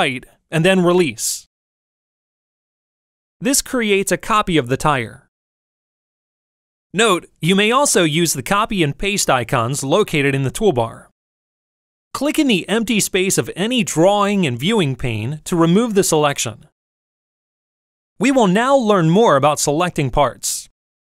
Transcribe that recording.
write, and then release. This creates a copy of the tire. Note, you may also use the copy and paste icons located in the toolbar. Click in the empty space of any drawing and viewing pane to remove the selection. We will now learn more about selecting parts.